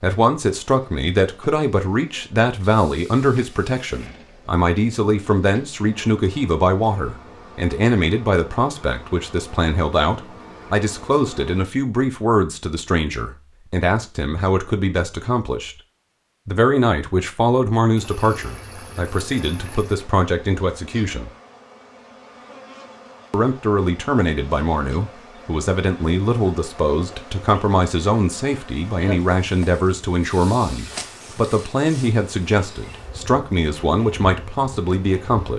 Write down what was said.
At once it struck me that could I but reach that valley under his protection, I might easily from thence reach Nuku-Hiva by water, and animated by the prospect which this plan held out, I disclosed it in a few brief words to the stranger, and asked him how it could be best accomplished. The very night which followed Marnu's departure, I proceeded to put this project into execution. Peremptorily terminated by Marnu, who was evidently little disposed to compromise his own safety by any rash endeavors to ensure mine, but the plan he had suggested struck me as one which might possibly be accomplished.